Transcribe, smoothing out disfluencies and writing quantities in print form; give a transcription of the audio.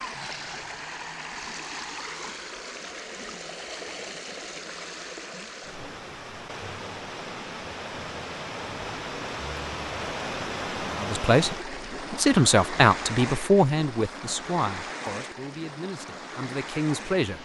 This place had set himself out to be beforehand with the squire. The forest will be administered under the king's pleasure,